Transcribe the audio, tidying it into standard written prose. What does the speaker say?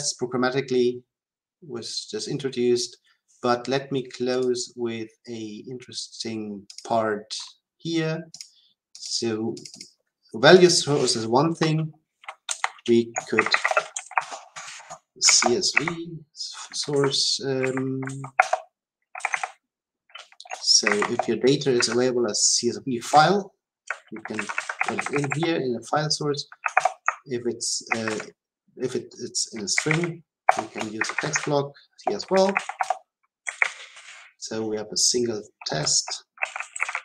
programmatically was just introduced, but let me close with a interesting part here. So value source is one thing. We could CSV source. So if your data is available as CSV file, you can put it in here in a file source. If it's in a string, you can use a text block here as well. So we have a single test